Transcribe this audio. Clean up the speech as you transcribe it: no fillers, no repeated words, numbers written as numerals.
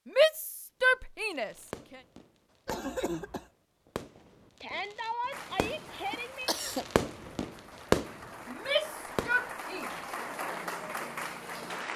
Mr. Penis! $10? Are you kidding me? Mr.